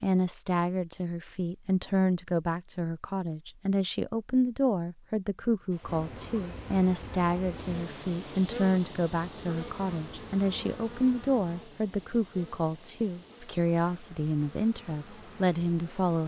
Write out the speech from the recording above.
Anna staggered to her feet and turned to go back to her cottage, and as she opened the door, heard the cuckoo call 2. Anna staggered to her feet and turned to go back to her cottage, and as she opened the door, heard the cuckoo call 2. Curiosity and of interest led him to follow